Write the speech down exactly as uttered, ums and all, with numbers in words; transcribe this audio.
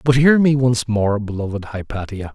But hear me once more, beloved Hypatia.